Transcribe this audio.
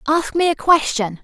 Ask me a question.